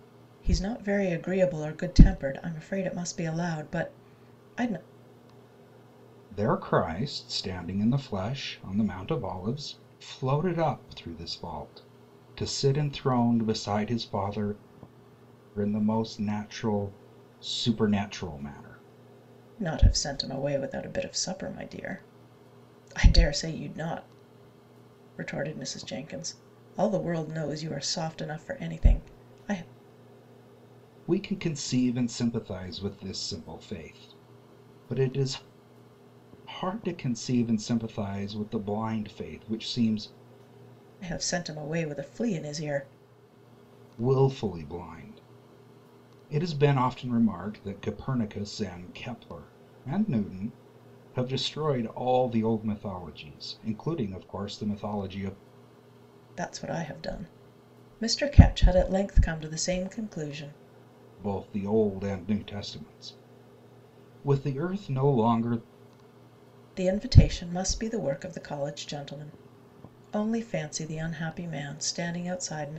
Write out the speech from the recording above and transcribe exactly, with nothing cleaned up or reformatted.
He's not very agreeable or good-tempered, I'm afraid it must be allowed, but I'd not... There Christ, standing in the flesh on the Mount of Olives, floated up through this vault, to sit enthroned beside his Father in the most natural, supernatural manner. Not have sent him away without a bit of supper, my dear. I dare say you'd not, retorted Missus Jenkins. All the world knows you are soft enough for anything. I... We can conceive and sympathize with this simple faith, but it is hard to conceive and sympathize with the blind faith which seems... I have sent him away with a flea in his ear. Willfully blind. It has been often remarked that Copernicus and Kepler and Newton have destroyed all the old mythologies, including, of course, the mythology of... That's what I have done. Mister Ketch had at length come to the same conclusion. Both the Old and New Testaments. With the earth no longer... The invitation must be the work of the college gentleman. Only fancy the unhappy man standing outside